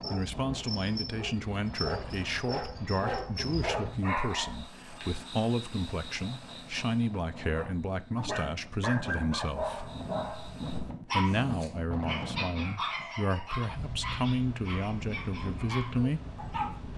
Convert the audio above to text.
In response to my invitation to enter, a short, dark, Jewish-looking person with olive complexion, shiny black hair, and black mustache presented himself. "And now," I remarked, smiling, "you are perhaps coming to the object of your visit to me?"